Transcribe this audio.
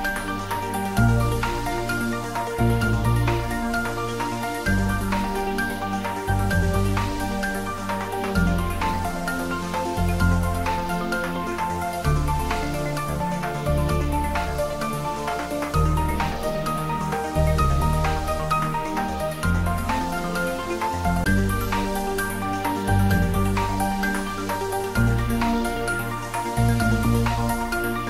(no speech)